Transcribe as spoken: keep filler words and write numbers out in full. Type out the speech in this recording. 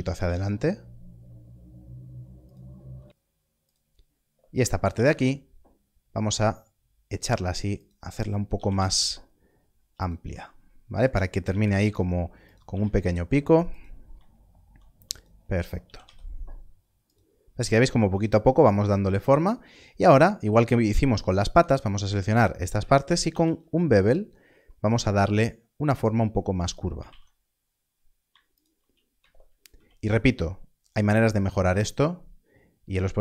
hacia adelante. Y esta parte de aquí vamos a echarla así, hacerla un poco más amplia, ¿vale? Para que termine ahí como con un pequeño pico. Perfecto. Así que ya veis como poquito a poco vamos dándole forma. Y ahora, igual que hicimos con las patas, vamos a seleccionar estas partes y con un bevel vamos a darle una forma un poco más curva. Y repito, hay maneras de mejorar esto y en los